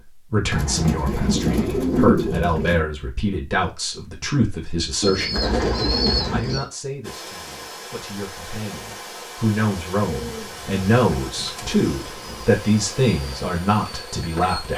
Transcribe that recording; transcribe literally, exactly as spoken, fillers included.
returned Signor Pastrini, hurt at Albert's repeated doubts of the truth of his assertion. I do not say this to you, but to your companion, who knows Rome, and knows, too, that these things are not to be laughed at.